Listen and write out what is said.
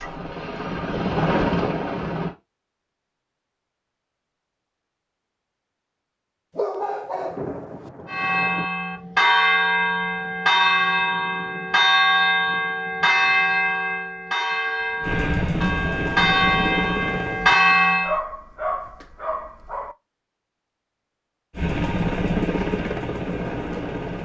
(no speech)